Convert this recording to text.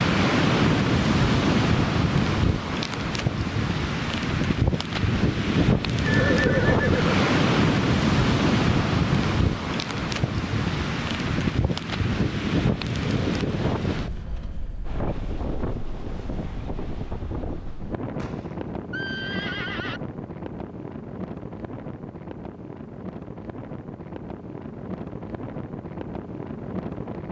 (no speech)